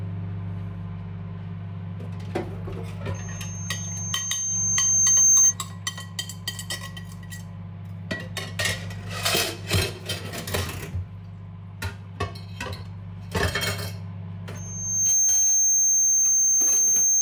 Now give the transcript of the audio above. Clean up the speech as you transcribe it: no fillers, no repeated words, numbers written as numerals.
(no speech)